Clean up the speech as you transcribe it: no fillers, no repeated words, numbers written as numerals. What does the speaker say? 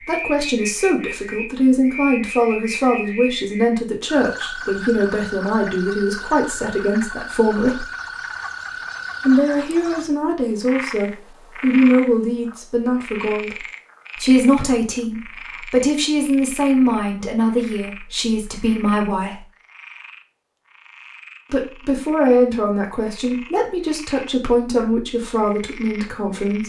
That question is so difficult that he is inclined to follow his father's wishes and enter the church, though you know better than I do that he was quite set against that formerly. And there are heroes in our days also, who do noble deeds, but not for gold. She is not 18, but if she is in the same mind another year, she is to be my wife. But before I enter on that question, let me just touch a point on which your father took me into confidence.